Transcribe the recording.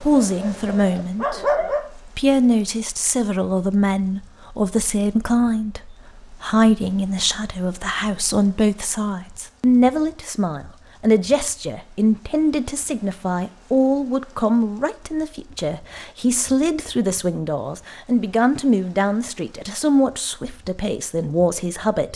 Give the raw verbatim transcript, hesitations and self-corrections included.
Pausing for a moment, Pierre noticed several other men of the same kind, hiding in the shadow of the house on both sides. A benevolent smile and a gesture intended to signify all would come right in the future, he slid through the swing doors and began to move down the street at a somewhat swifter pace than was his habit.